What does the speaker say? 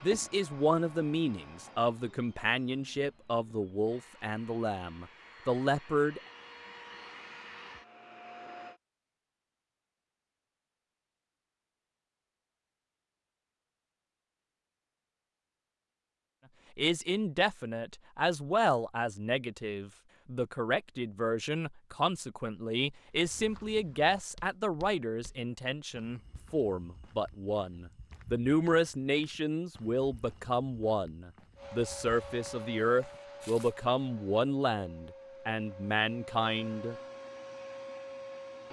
This is one of the meanings of the companionship of the wolf and the lamb, the leopard is indefinite as well as negative. The corrected version, consequently, is simply a guess at the writer's intention. Form but one. The numerous nations will become one. The surface of the earth will become one land, and mankind